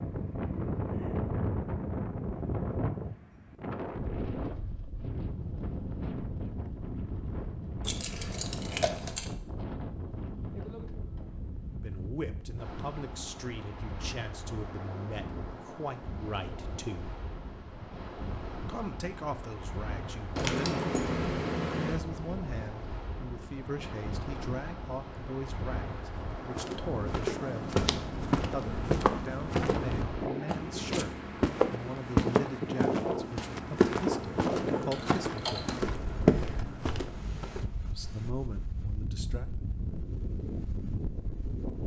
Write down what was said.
Been whipped in the public street if you chance to have been met quite right, too. Come, take off those rags, you villain. And as with one hand, and with feverish haste, he dragged off the boy's rags, which tore to shreds, with the other he took down from the man a man's shirt and one of those knitted jackets which a pistol called pistol coats. It was the moment when the